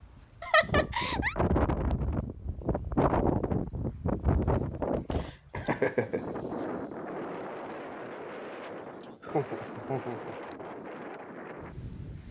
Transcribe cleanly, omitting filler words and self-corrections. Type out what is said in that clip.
(no speech)